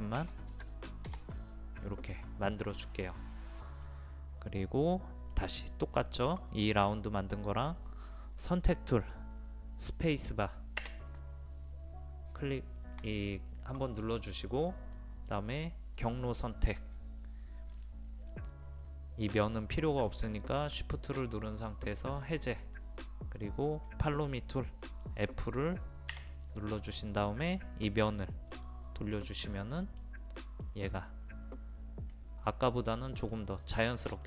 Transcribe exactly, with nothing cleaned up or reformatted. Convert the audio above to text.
만 이렇게 만들어 줄게요. 그리고 다시 똑같죠? 이 라운드 만든 거랑 선택 툴 스페이스바 클릭 이 한번 눌러 주시고 그 다음에 경로 선택, 이 면은 필요가 없으니까 쉬프트를 누른 상태에서 해제, 그리고 팔로미 툴 F를 눌러 주신 다음에 이 면을 돌려 주시면은 얘가 아까보다는 조금 더 자연스럽게